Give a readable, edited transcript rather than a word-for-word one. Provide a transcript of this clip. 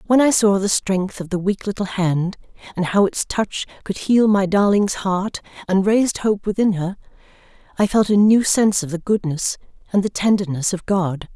When I saw the strength of the weak little hand, and how its touch could heal my darling's heart and raised hope within her, I felt a new sense of the goodness and the tenderness of God.